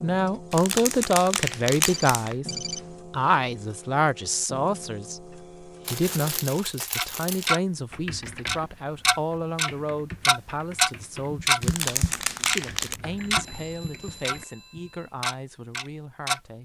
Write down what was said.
Now, although the dog had very big eyes as large as saucers, he did not notice the tiny grains of wheat as they dropped out all along the road from the palace to the soldier's window. He looked at Amy's pale little face and eager eyes with a real heartache.